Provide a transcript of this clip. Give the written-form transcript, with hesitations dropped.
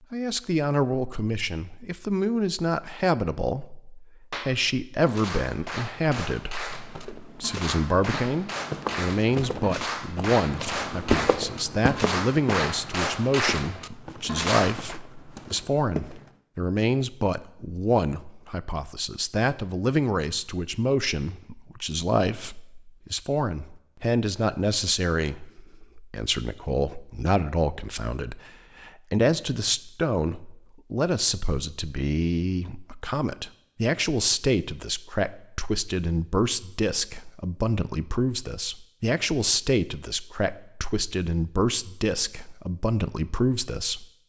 I ask the Honor Roll Commission if the moon is not habitable, has she ever been inhabited? Citizen Barbicane, there remains but one hypothesis, that of a living race to which motion, which is life, is foreign. There remains but one hypothesis, that of a living race to which motion, which is life, is foreign. "And is not necessary," answered Nicole, not at all confounded. "And as to the stone, let us suppose it to be a comet. The actual state of this cracked, twisted, and burst disk abundantly proves this. The actual state of this cracked, twisted, and burst disk abundantly proves this."